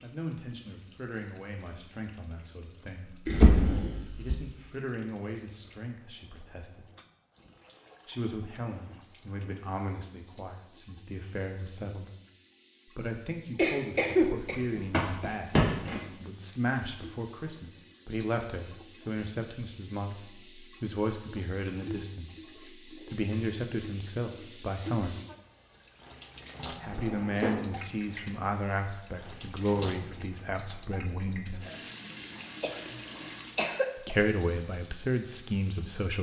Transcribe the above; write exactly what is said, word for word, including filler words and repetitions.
I've no intention of frittering away my strength on that sort of thing. It isn't frittering away the strength, she protested. She was with Helen, and we'd been ominously quiet since the affair was settled. But I think you told us that Porphyrion was bad, would smash before Christmas. But he left her to intercept Missus Mott, whose voice could be heard in the distance, to be intercepted himself by Helen. Happy the man who sees from either aspect the glory of these outspread wings. Carried away by absurd schemes of social